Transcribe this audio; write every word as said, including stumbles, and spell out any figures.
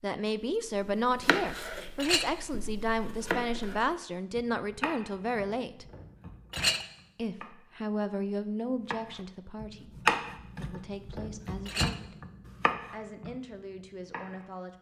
That may be, sir, but not here, for His Excellency dined with the Spanish ambassador and did not return till very late. If, however, you have no objection to the party, it will take place as agreed. As an interlude to his ornithological